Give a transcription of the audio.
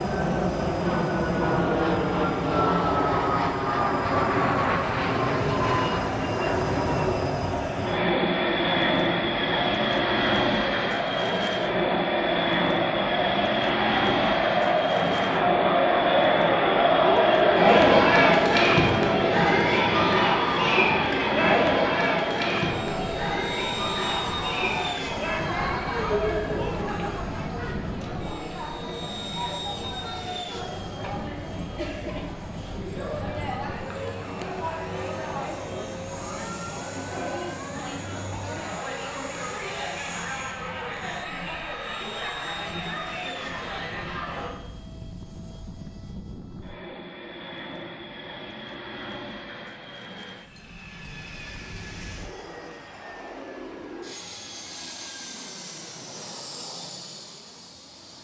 (no speech)